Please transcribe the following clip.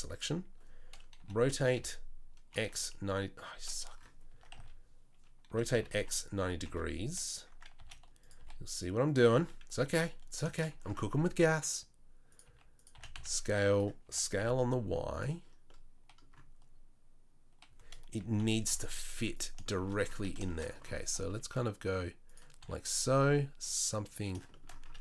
selection, rotate X 90, oh, I suck. Rotate X 90 degrees. You'll see what I'm doing. It's okay. It's okay. I'm cooking with gas. Scale on the Y. It needs to fit directly in there. Okay, so let's kind of go like so, something